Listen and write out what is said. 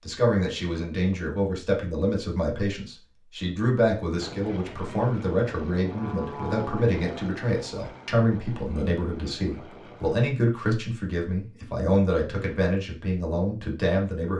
Discovering that she was in danger of overstepping the limits of my patience, she drew back with a skill which performed the retrograde movement without permitting it to betray itself, charming people in the neighborhood to see. Will any good Christian forgive me if I own that I took advantage of being alone to damn the neighborhood